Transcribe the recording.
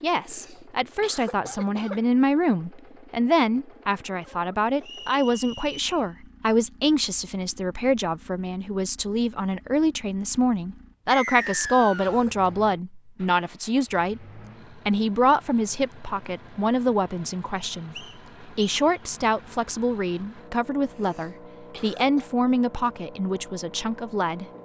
Yes, at first I thought someone had been in my room. And then, after I thought about it, I wasn't quite sure. I was anxious to finish the repair job for a man who was to leave on an early train this morning. That'll crack a skull, but it won't draw blood. Not if it's used right. And he brought from his hip pocket one of the weapons in question. A short, stout, flexible reed, covered with leather, the end forming a pocket in which was a chunk of lead.